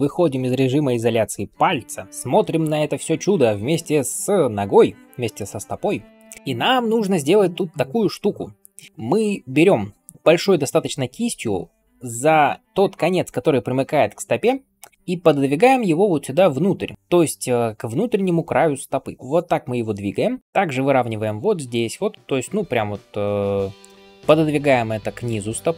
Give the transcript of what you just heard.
Выходим из режима изоляции пальца, смотрим на это все чудо вместе с ногой, вместе со стопой. И нам нужно сделать тут такую штуку. Мы берем большой достаточно кистью за тот конец, который примыкает к стопе, и пододвигаем его вот сюда внутрь, то есть к внутреннему краю стопы. Вот так мы его двигаем. Также выравниваем вот здесь вот, то есть ну прям вот пододвигаем это к низу стопы.